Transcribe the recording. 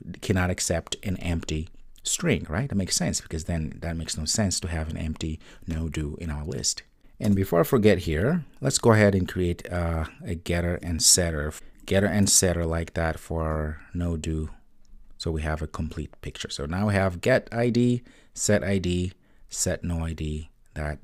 cannot accept an empty string, right? That makes sense, because then that makes no sense to have an empty no-do in our list. And before I forget here, let's go ahead and create a getter and setter. Getter and setter like that for no-do. So we have a complete picture. So now we have get ID, set no ID. That